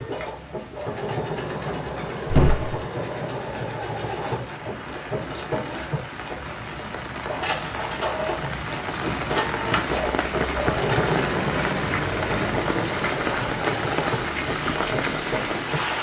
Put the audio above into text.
(no speech)